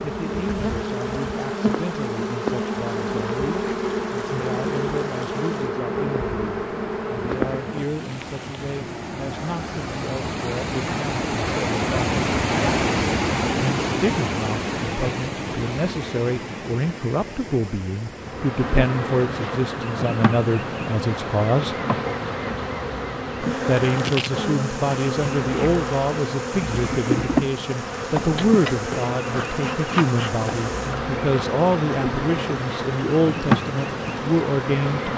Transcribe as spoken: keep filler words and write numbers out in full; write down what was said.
If you aim next time you've accidentally been touched by a zombie, and say, I ended as rudely as I entered, and they are here in such a way as not to be elsewhere if not in certain properties. Hence it is not repugnant to a necessary or incorruptible being to depend for its existence on another as its cause. That angels assumed bodies under the Old Law was a figurative indication that the Word of God would take a human body, because all the apparitions in the Old Testament were ordained